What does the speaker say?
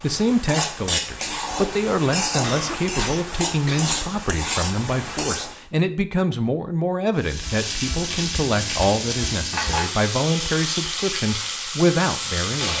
the same tax collectors, but they are less and less capable of taking men's property from them by force, and it becomes more and more evident that people can collect all that is necessary by voluntary subscription without their aid.